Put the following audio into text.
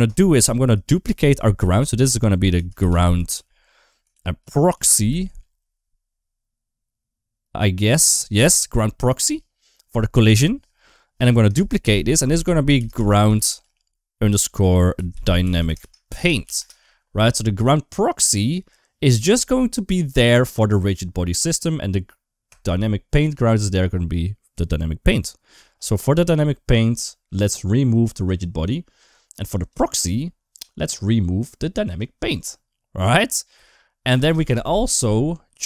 do is I'm going to duplicate our ground. So this is going to be the ground proxy. I guess. Yes, ground proxy for the collision. And I'm going to duplicate this. And this is going to be ground underscore dynamic paint. Right? So the ground proxy is just going to be there for the rigid body system. And the dynamic paint ground is there going to be the dynamic paint. So for the dynamic paint, let's remove the rigid body. And for the proxy, let's remove the dynamic paint. All right. And then we can also